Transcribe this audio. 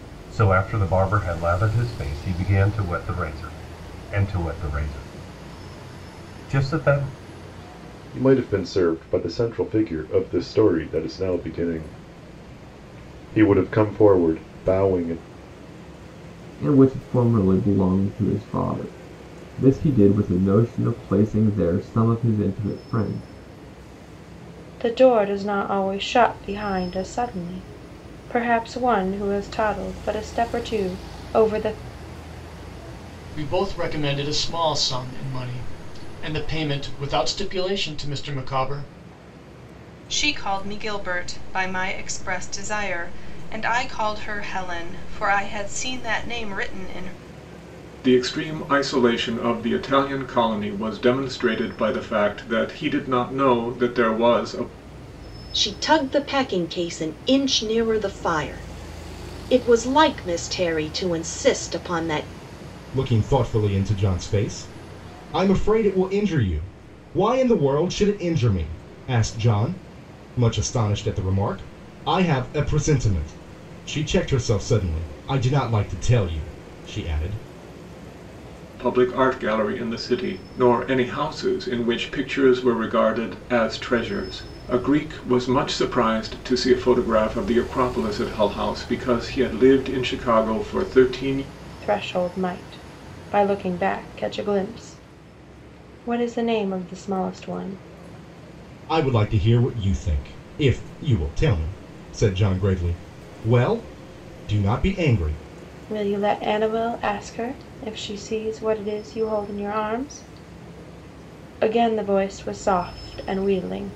So after the barber had lathered his face, he began to wet the razor, and to wet the razor. Just at that... You might have been served by the central figure of this story that is now beginning. He would have come forward, bowing and which formerly belonged to his father. This he did with the notion of placing there some of his intimate friends. The door does not always shut behind us suddenly. Perhaps one who has toddled but a step or two over the... We both recommended a small sum in money, and the payment without stipulation to Mr. Micawber. She called me Gilbert by my express desire, and I called her Helen, for I had seen that name written in her. The extreme isolation of the Italian colony was demonstrated by the fact that he did not know that there was a... She tugged the packing case an inch nearer the fire. It was like Miss Terry to insist upon that... Looking thoughtfully into John's face. I'm afraid it will injure you. Why in the world should it injure me? Asked John, much astonished at the remark. I have a presentiment. She checked herself suddenly. I do not like to tell you, she added. Public art gallery in the city, nor any houses in which pictures were regarded as treasures. A Greek was much surprised to see a photograph of the Acropolis at Hull House because he had lived in Chicago for 13 years. Threshold might, by looking back, catch a glimpse. What is the name of the smallest one? I would like to hear what you think, if you will tell me, said John gravely. Well, do not be angry. Will you let Annabel ask her if she sees what it is you hold in your arms? Again the voice was soft and wheedling.